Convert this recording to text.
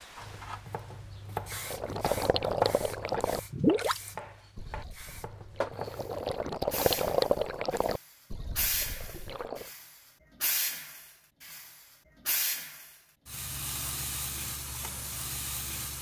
(no speech)